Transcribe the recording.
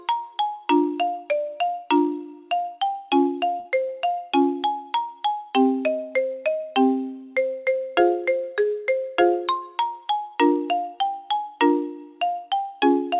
(no speech)